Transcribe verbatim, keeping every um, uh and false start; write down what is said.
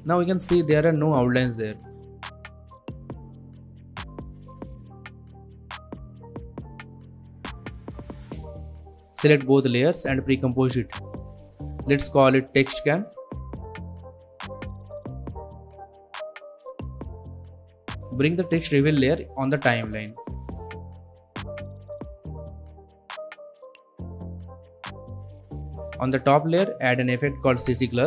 Now we can see there are no outlines there. Select both layers and pre-compose it. Let's call it TextCam. Bring the text reveal layer on the timeline. On the top layer, add an effect called C C Cluster.